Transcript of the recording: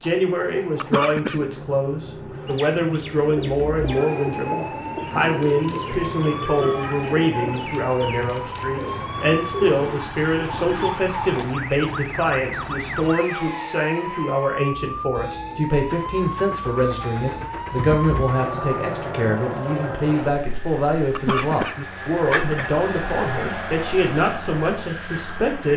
January was drawing to its close. The weather was growing more and more wintry. High winds, piercingly cold, were raving through our narrow streets. And still the spirit of social festivity bade defiance to the storms which sang through our ancient forest. If you pay 15 cents for registering it, the government will have to take extra care of it and even pay you back its full value if it is lost. The world had dawned upon her that she had not so much as suspected